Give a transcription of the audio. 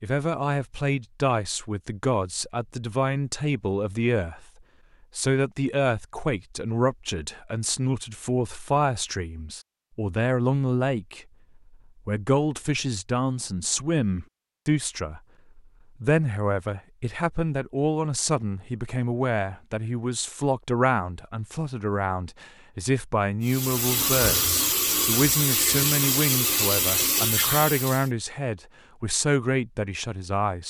If ever I have played dice with the gods at the divine table of the earth, so that the earth quaked and ruptured and snorted forth fire streams, or there along the lake, where goldfishes dance and swim, Thustra, then, however, it happened that all on a sudden he became aware that he was flocked around and fluttered around, as if by innumerable birds. The whizzing of so many wings, however, and the crowding around his head was so great that he shut his eyes.